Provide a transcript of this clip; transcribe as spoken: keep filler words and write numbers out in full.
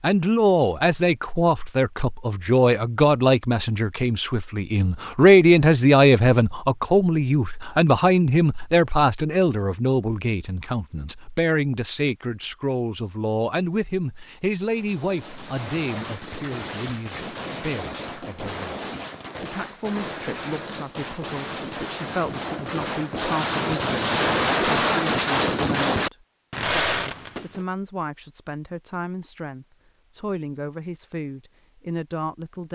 And lo, as they quaffed their cup of joy, a godlike messenger came swiftly in, radiant as the eye of heaven, a comely youth, and behind him there passed an elder of noble gait and countenance, bearing the sacred scrolls of law, and with him his lady wife, a dame of peerless lineage, fairest of the race. The tactful Miss Tripp looked sadly puzzled, but she felt that it would not be the path of wisdom or solution to the moment. That a man's wife should spend her time and strength toiling over his food in a dark little